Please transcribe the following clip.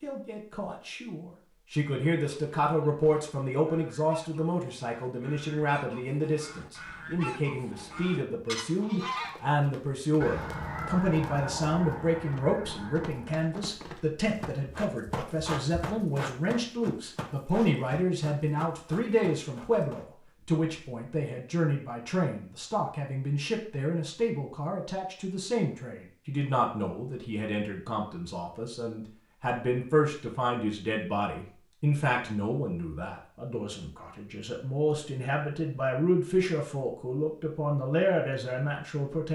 He'll get caught, sure. She could hear the staccato reports from the open exhaust of the motorcycle diminishing rapidly in the distance, indicating the speed of the pursued and the pursuer. Accompanied by the sound of breaking ropes and ripping canvas, the tent that had covered Professor Zeppelin was wrenched loose. The Pony Riders had been out 3 days from Pueblo, to which point they had journeyed by train, the stock having been shipped there in a stable car attached to the same train. He did not know that he had entered Compton's office and had been first to find his dead body. In fact, no one knew that. A dozen cottages at most, inhabited by rude fisher folk who looked upon the laird as their natural protector.